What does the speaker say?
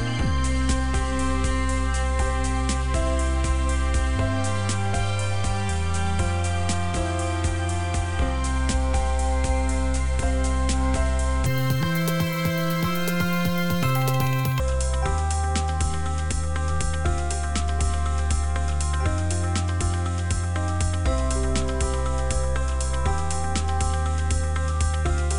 (no speech)